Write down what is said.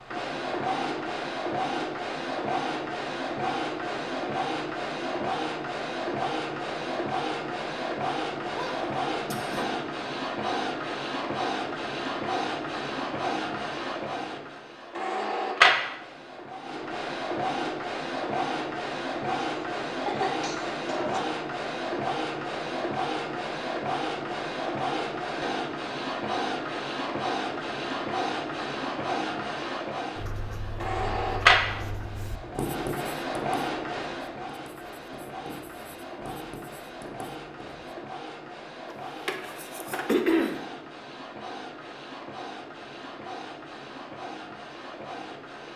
(no speech)